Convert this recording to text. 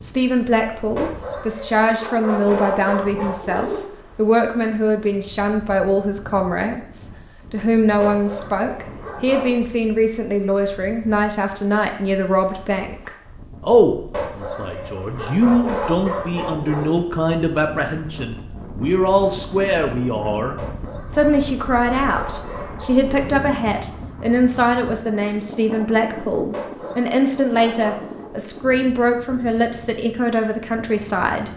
Stephen Blackpool, discharged from the mill by Bounderby himself, the workman who had been shunned by all his comrades, to whom no one spoke, he had been seen recently loitering night after night near the robbed bank. "Oh," replied George, "you don't be under no kind of apprehension. We're all square, we are." Suddenly she cried out. She had picked up a hat, and inside it was the name Stephen Blackpool. An instant later, a scream broke from her lips that echoed over the countryside.